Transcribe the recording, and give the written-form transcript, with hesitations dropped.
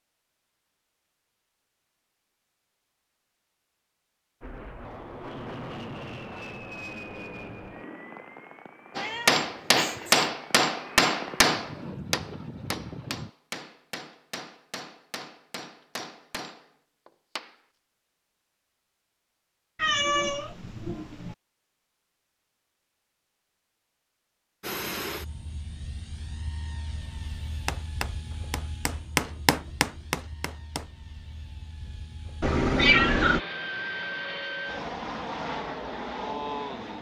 (no speech)